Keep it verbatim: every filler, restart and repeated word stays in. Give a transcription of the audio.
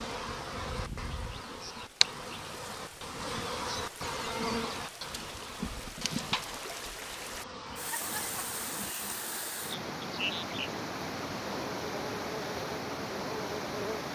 (no speech)